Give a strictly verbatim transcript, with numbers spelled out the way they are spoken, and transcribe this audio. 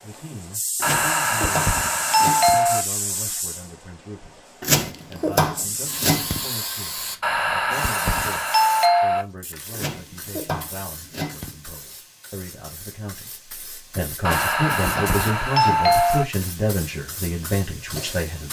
The team located only westward under Prince Rupert, and by industrial forestry, their numbers as well as reputation and valor that was imposed, hurried out of the county, and consequently it was impossible to push into Devonshire the advantage which they had